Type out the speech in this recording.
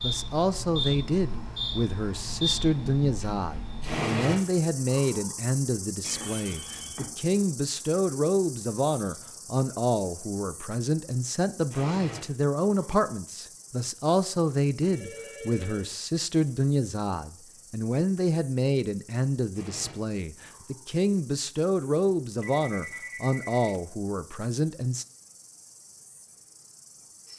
Thus also they did with her sister Dunyazad. And when they had made an end of the display, the king bestowed robes of honor on all who were present and sent the brides to their own apartments. Thus also they did with her sister Dunyazad. And when they had made an end of the display, the king bestowed robes of honor on all who were present and